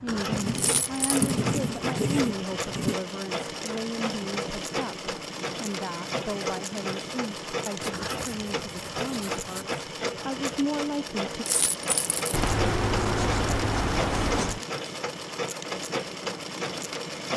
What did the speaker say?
In vain, I understood that my only hope of deliverance lay in being picked up, and that, though by heaven east I could return to the surrounding parts, I was more likely to...